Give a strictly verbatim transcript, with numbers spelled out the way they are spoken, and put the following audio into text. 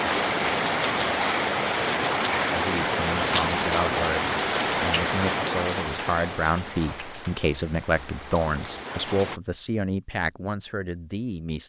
Heavy, clean songs without words, and licking at the soles of his hard brown feet in case of neglected thorns. As wolf of the Seeonee pack once herded the Meese